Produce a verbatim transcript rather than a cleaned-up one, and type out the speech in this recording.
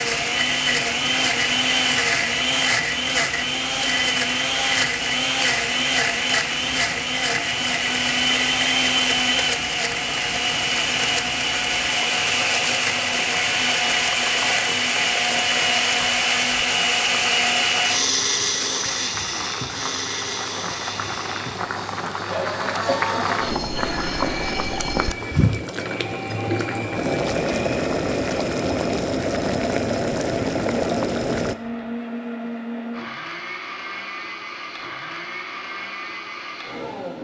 (no speech)